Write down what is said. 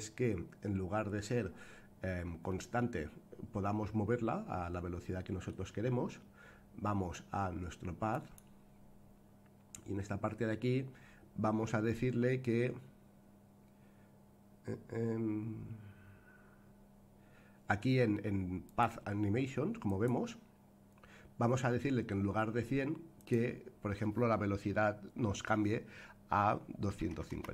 es que en lugar de ser constante podamos moverla a la velocidad que nosotros queremos. Vamos a nuestro path y en esta parte de aquí vamos a decirle que aquí en Path Animations, como vemos, vamos a decirle que en lugar de 100, que por ejemplo la velocidad nos cambie a 250.